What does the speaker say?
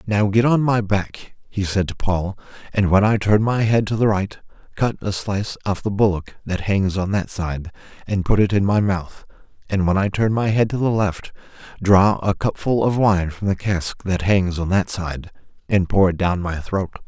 "Now get on my back," he said to Paul, "and when I turn my head to the right, cut a slice off the bullock that hangs on that side, and put it in my mouth. And when I turn my head to the left, draw a cupful of wine from the cask that hangs on that side, and pour it down my throat."